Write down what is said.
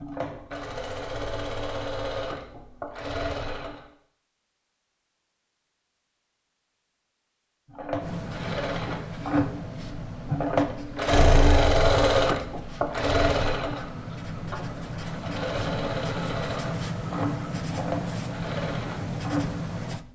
(no speech)